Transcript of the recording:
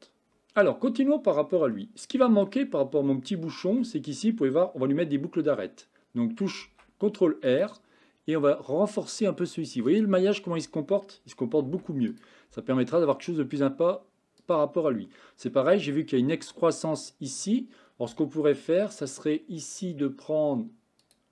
Alors, continuons par rapport à lui. Ce qui va manquer par rapport à mon petit bouchon, c'est qu'ici, vous pouvez voir, on va lui mettre des boucles d'arête. Donc, touche CTRL R, et on va renforcer un peu celui-ci. Vous voyez le maillage, comment il se comporte? Il se comporte beaucoup mieux. Ça permettra d'avoir quelque chose de plus sympa par rapport à lui. C'est pareil, j'ai vu qu'il y a une excroissance ici. Alors, ce qu'on pourrait faire, ça serait ici de prendre